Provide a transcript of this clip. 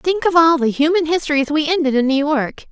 Think of all the human histories we ended in New York.